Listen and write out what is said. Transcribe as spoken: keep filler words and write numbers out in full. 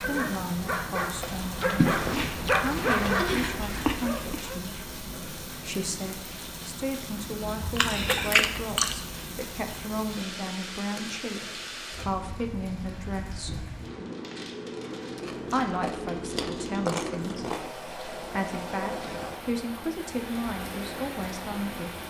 Kulağına kavuşturun. Hand holding each one handkerchief, she said, stooping to wipe away the grey drops that kept rolling down her brown cheek, half hidden in her dress. I like folks that will tell me things, added Bat, whose inquisitive mind was always hungry.